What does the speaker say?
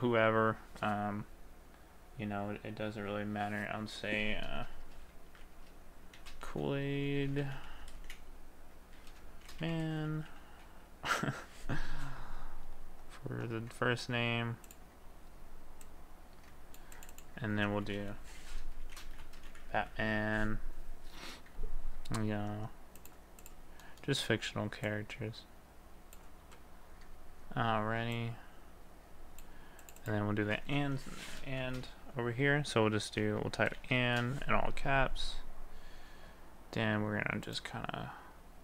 whoever. You know, it doesn't really matter. I'll say Kool-Aid Man for the first name, and then we'll do Batman. Yeah, just fictional characters. Alrighty, and then we'll do the and over here. So we'll type and in all caps. Then we're gonna just kind of